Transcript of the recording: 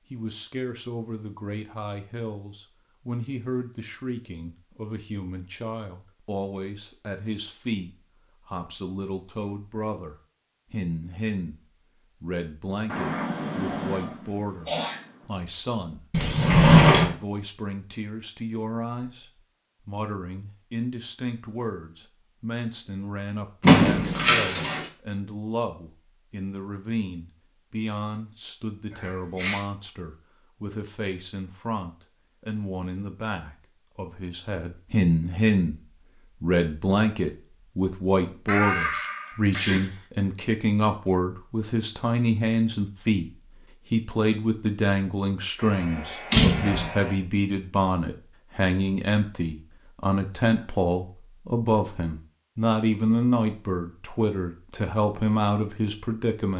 He was scarce over the great high hills when he heard the shrieking of a human child. Always at his feet hops a little toad brother. Hin, hin, red blanket with white border. My son, does my voice bring tears to your eyes? Muttering indistinct words, Manston ran up the next hill, and lo, in the ravine beyond stood the terrible monster, with a face in front and one in the back of his head. Hin, hin, red blanket with white border. Reaching and kicking upward with his tiny hands and feet, he played with the dangling strings of his heavy beaded bonnet, hanging empty on a tent pole above him. Not even a night bird twittered to help him out of his predicament.